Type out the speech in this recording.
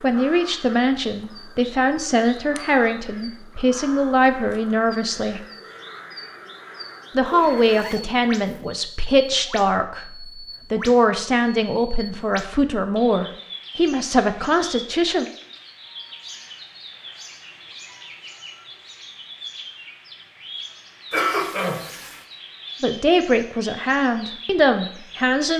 When they reached the mansion, they found Senator Harrington pacing the library nervously. The hallway of the tenement was pitch dark, the door standing open for a foot or more. He must have a constitution. But daybreak was at hand. Them, hands